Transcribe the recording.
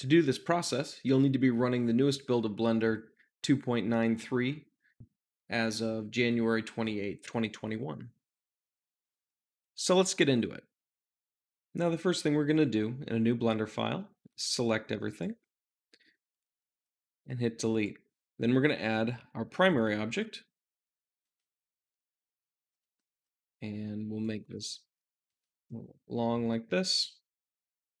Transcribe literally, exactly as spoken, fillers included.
To do this process, you'll need to be running the newest build of Blender two point nine three as of January twenty-eighth, twenty twenty-one. So let's get into it. Now the first thing we're going to do in a new Blender file is select everything and hit delete. Then we're going to add our primary object, and we'll make this long like this.